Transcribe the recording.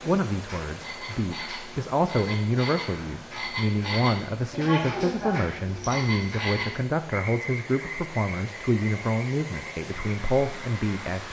One of these words, beat, is also in universal use, meaning one of a series of physical motions by means of which a conductor holds his group of performers to a uniform movement between pulse and beat at